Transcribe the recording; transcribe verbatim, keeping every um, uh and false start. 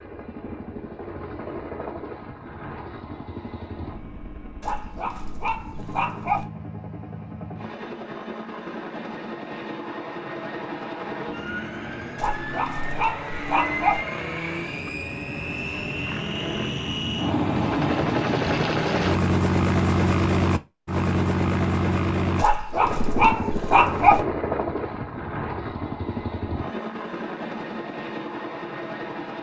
(no speech)